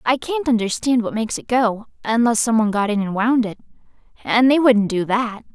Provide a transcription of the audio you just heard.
I can't understand what makes it go, unless someone got in and wound it. And they wouldn't do that.